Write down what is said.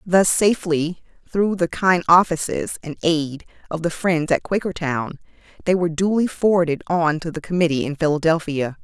thus safely through the kind offices and aid of the friends at Quakertown, they were duly forwarded on to the committee in Philadelphia.